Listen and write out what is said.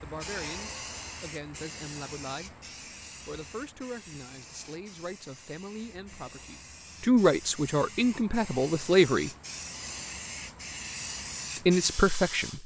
The Barbarians, again says M. Labudlai, were the first to recognize the slave's rights of family and property, 2 rights which are incompatible with slavery in its perfection.